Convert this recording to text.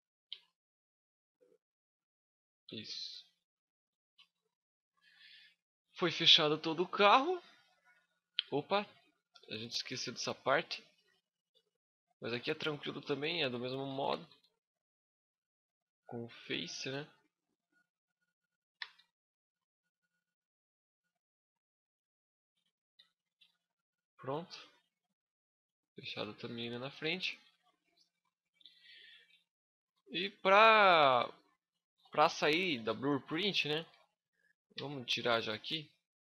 Isso. Foi fechado todo o carro. Opa, a gente esqueceu dessa parte. Mas aqui é tranquilo também, é do mesmo modo. Com o Face, né? Pronto. Fechado também ali na frente. E pra sair da Blueprint, né? Vamos tirar já aqui.